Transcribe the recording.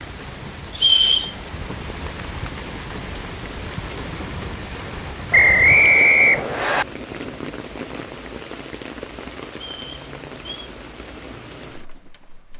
(no speech)